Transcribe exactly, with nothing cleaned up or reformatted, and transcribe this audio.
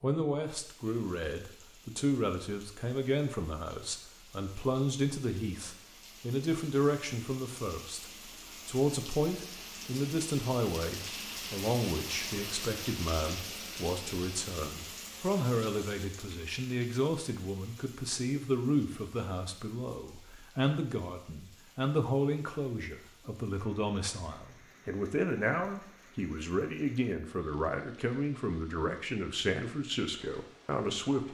When the west grew red, the two relatives came again from the house and plunged into the heath in a different direction from the first, towards a point in the distant highway along which the expected man was to return. From her elevated position, the exhausted woman could perceive the roof of the house below, and the garden, and the whole enclosure of the little domicile. And within an hour, he was ready again for the rider coming from the direction of San Francisco on a swift